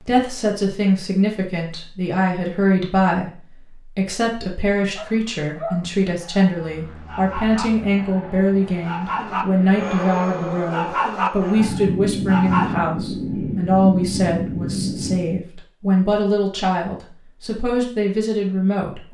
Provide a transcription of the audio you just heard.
Death said a thing significant the eye had hurried by. Accept a perished creature and treat us tenderly. Our panting ankle barely gained when night devoured the road, but we stood whispering in the house, and all we said was saved. When but a little child, supposed they visited remote,